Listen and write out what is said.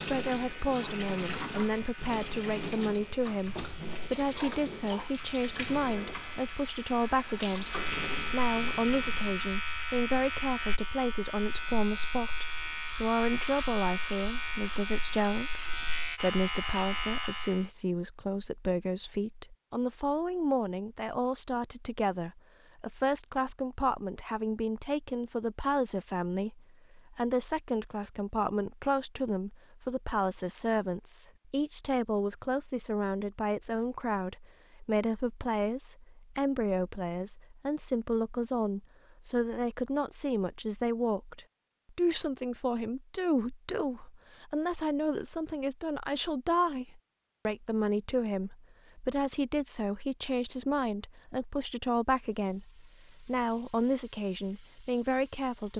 Gregor had paused a moment and then prepared to rake the money to him, but as he did so he changed his mind and pushed it all back again, now on this occasion being very careful to place it on its former spot. "You are in trouble, I fear, Mr. Fitzgerald," said Mr. Palliser as soon as he was close at Burgo's feet. On the following morning they all started together, a first-class compartment having been taken for the Palliser family, and a second-class compartment close to them for the Palliser servants. Each table was closely surrounded by its own crowd, made up of players, embryo players, and simple lookers-on, so that they could not see much as they walked. "Do something for him, do! Unless I know that something is done I shall die." Raked the money to him, but as he did so he changed his mind and pushed it all back again, now on this occasion being very careful to